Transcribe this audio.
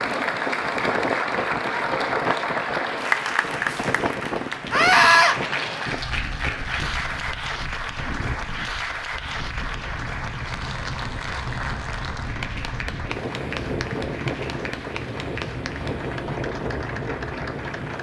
(no speech)